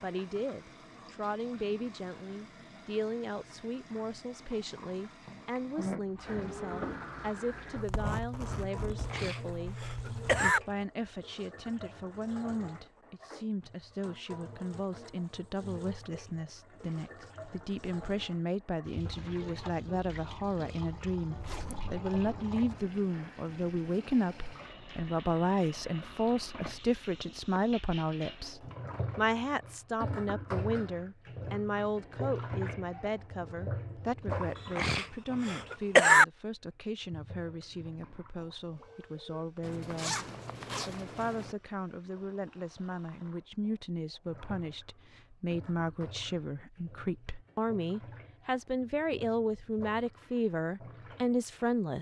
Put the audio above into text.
But he did, trotting Baby gently, dealing out sweet morsels patiently, and whistling to himself as if to beguile his labors cheerfully. If by an effort she attempted for one moment, it seemed as though she were convulsed into double restlessness the next. The deep impression made by the interview was like that of a horror in a dream that will not leave the room although we waken up and rub our eyes and force a stiff rigid smile upon our lips. My hat's stopping up the winder, and my old coat is my bed cover. That regret was the predominant feeling on the first occasion of her receiving a proposal. It was all very well. But her father's account of the relentless manner in which mutinies were punished made Margaret shiver and creep. Army has been very ill with rheumatic fever and is friendless.